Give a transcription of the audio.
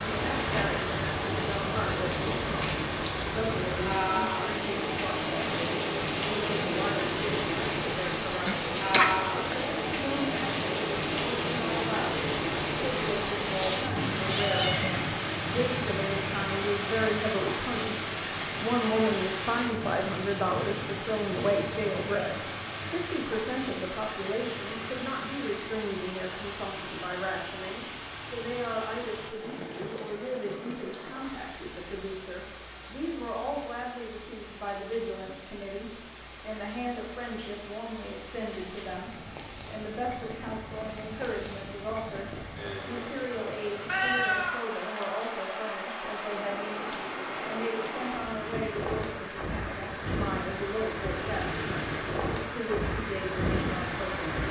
Yesterday, I was very heavily punished. One woman was fined $500 for throwing away stale bread. 50% of the population could not be restrained in their consumption by rationing, so they are either producers or live in heated contact with the producer. These were all gladly received by the Vigilance Committee, and the hand of friendship warmly extended to them, and the best of counsel and encouragement was offered. Material aid, food and clothing were also furnished as they had need, and they were sent on their way rejoicing to Canada by a devoteful set, to which we gave the name of the Friends.